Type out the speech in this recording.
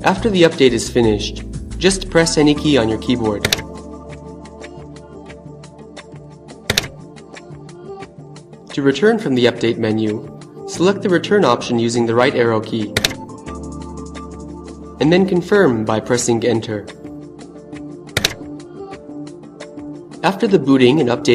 After the update is finished, just press any key on your keyboard. To return from the update menu, select the return option using the right arrow key, and then confirm by pressing enter. After the booting and updating